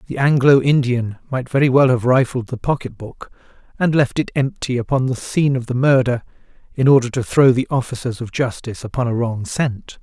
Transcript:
The Anglo-Indian might very well have rifled the pocket-book and left it empty upon the scene of the murder in order to throw the officers of justice upon a wrong scent.